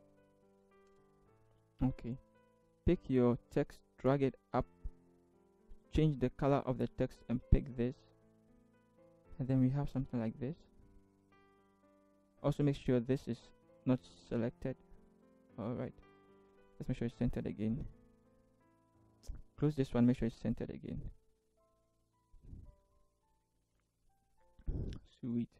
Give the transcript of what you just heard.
Okay, pick your text, drag it up, change the color of the text and pick this, and then we have something like this. Also make sure this is not selected. Alright, let's make sure it's centered again. Close this one, make sure it's centered again. Sweet.